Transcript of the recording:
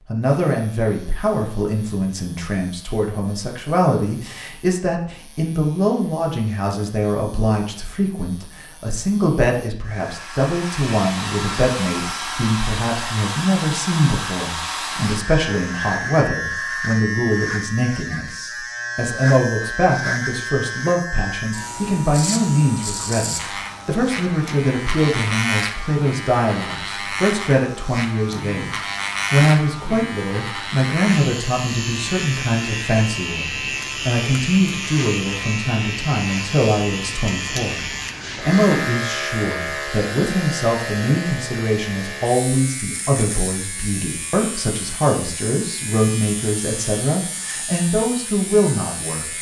Another and very powerful influence in tramps toward homosexuality is that in the low lodging houses they are obliged to frequent, a single bed is perhaps doubled to one with a bedmate whom perhaps he has never seen before, and especially in hot weather, when the rule is nakedness. As Emo looks back on this first love passion, he can by no means regret it. The first literature that appealed to him was Plato's Dialogues, first read at 20 years of age. When I was quite little, my grandmother taught me to do certain kinds of fancy work, and I continued to do a little from time to time until I was 24. Emo is sure that with himself the main consideration is always the other boy's beauty. Work such as harvesters, road makers, etc., and those who will not work,